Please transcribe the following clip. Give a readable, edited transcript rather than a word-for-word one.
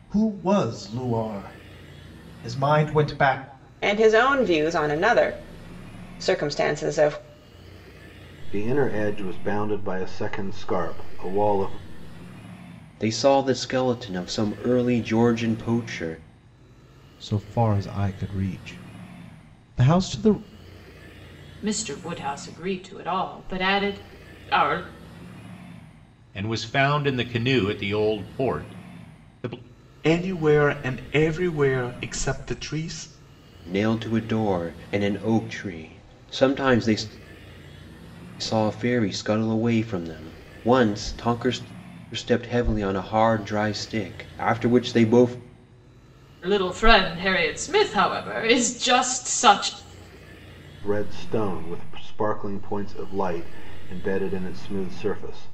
Who was Luar? His mind went back, and his own views on another. Circumstances of... The inner edge was bounded by a second scarp, a wall of... They saw the skeleton of some early Georgian poacher, so far as eye could reach. The house to the... Mr. Woodhouse agreed to it all, but added, "Our..." And was found in the canoe at the old port. Anywhere and everywhere except the trees? Nailed to a door and an oak tree. Sometimes they saw a fairy scuttle away from them. Once, Tonker stepped heavily on a hard, dry stick, after which they both... Little friend Harriet Smith, however, is just such... Red stone with sparkling points of light embedded in its smooth surface.